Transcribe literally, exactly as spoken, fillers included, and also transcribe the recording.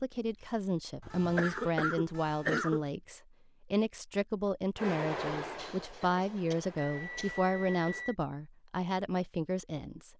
complicated cousinship among these Brandons, Wilders, and Lakes, inextricable intermarriages, which five years ago, before I renounced the bar, I had at my fingers' ends.